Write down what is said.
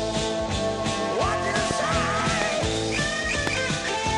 (no speech)